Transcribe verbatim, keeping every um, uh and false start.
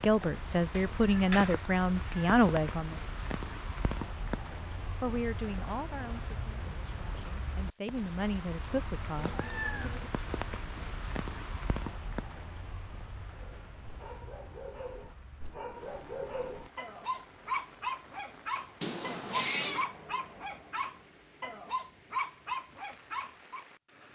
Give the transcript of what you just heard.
Gilbert says we are putting another brown piano leg on them. For we are doing all of our own cooking and dishwashing and saving the money that a cook would cost.